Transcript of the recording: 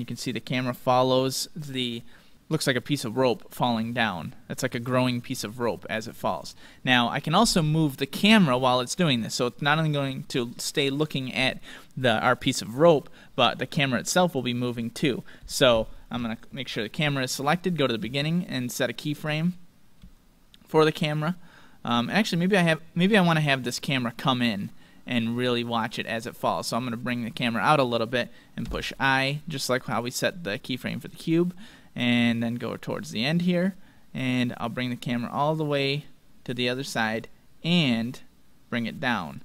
You can see the camera follows the, looks like a piece of rope falling down. That's like a growing piece of rope as it falls. Now I can also move the camera while it's doing this, so it's not only going to stay looking at our piece of rope, but the camera itself will be moving too. So I'm going to make sure the camera is selected, go to the beginning and set a keyframe for the camera. Actually maybe I want to have this camera come in and really watch it as it falls. So I'm going to bring the camera out a little bit and push I, just like how we set the keyframe for the cube, and then go towards the end here, and I'll bring the camera all the way to the other side and bring it down.